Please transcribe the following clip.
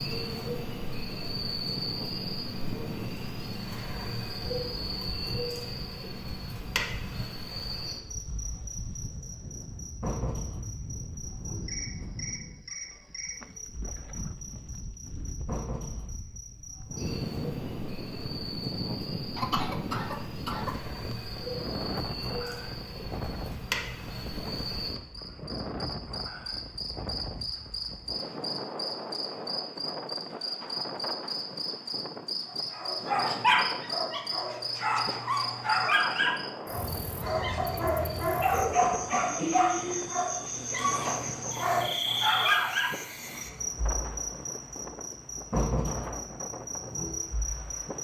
(no speech)